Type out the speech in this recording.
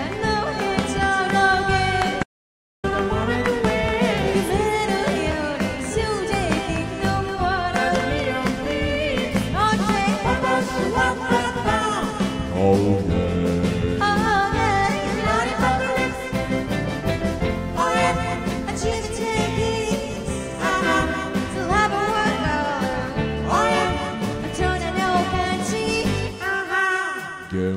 (no speech)